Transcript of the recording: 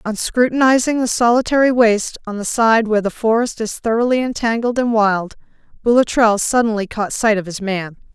On scrutinizing the solitary waste on the side where the forest is thoroughly entangled and wild, Boulatruelle suddenly caught sight of his man.